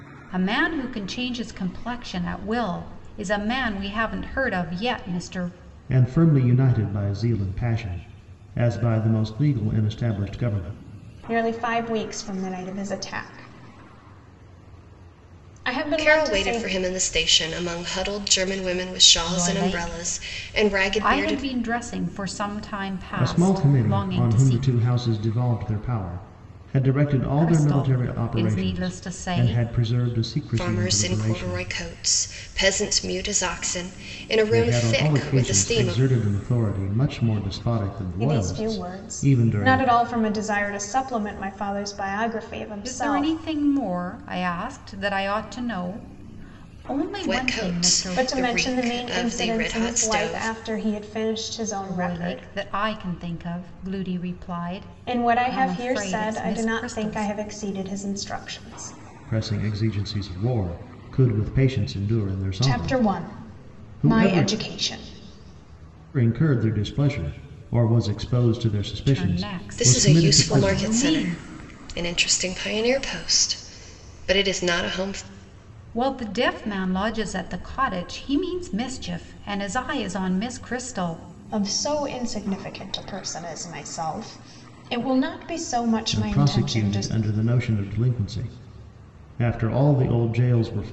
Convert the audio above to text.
A man who can change his complexion at will is a man we haven't heard of yet, Mr. And firmly united by zeal and passion, as by the most legal and established government. Nearly 5 weeks from the night of his attack. Carol waited for him in the station among huddled German women with shawls and umbrellas and ragged bearded... I had been dressing for some time past, a small committee on whom the two houses devolved their power had directed all their military operations and had preserved a secrecy. Farmers in corduroy coats, peasants mute as oxen, in a room thick with the steam of... exerted an authority much more despotic than royalists. In these few words, even during... not at all from a desire to supplement my father's biography of himself. Is there anything more, I asked, that I ought to know? Only one thing, Mr. But to mention the main incidents in his life after he had finished his own record. That I can think of, Gloody replied. In what I have here said, I do not think I have exceeded his instructions. Pressing exigencies of war could with patience endure in their sovereign. Chapter 1. My education. Incurred their displeasure, or was exposed to their suspicions. This is a useful market center, an interesting pioneer post, but it is not a home... Well, the deaf man lodges at the cottage. He means mischief, and his eye is on Miss Crystal. Of so insignificant a person as myself, it will not be so much my intention to... prosecuted under the notion of delinquency. After all the old jails were